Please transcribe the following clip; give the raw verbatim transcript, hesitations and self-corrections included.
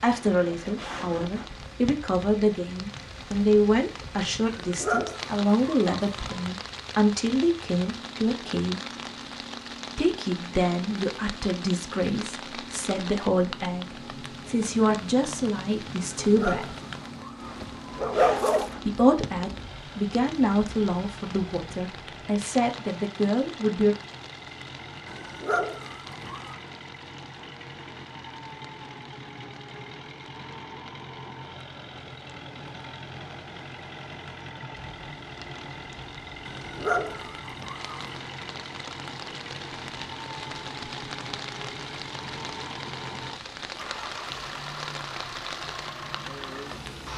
After a little, however, he recovered again, and they went a short distance along the level plain until they came to a cave. "Take it then, you utter disgrace," said the old hag, "since you are just like these two brats." The old hag began now to long for the water, and said that the girl would be